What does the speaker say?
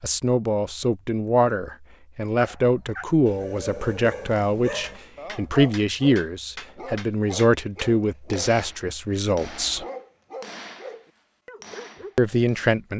A snowball soaked in water and left out to cool was a projectile which, in previous years, had been resorted to with disastrous results. Of the entrenchment